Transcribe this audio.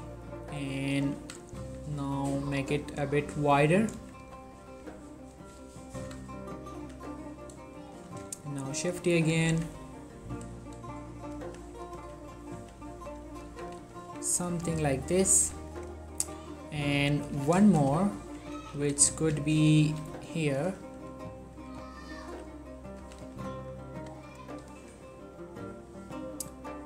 and now make it a bit wider. Now Shift D again, something like this, and one more which could be here.